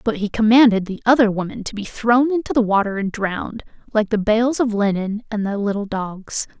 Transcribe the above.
But he commanded the other woman to be thrown into the water and drowned, like the bales of linen and the little dogs.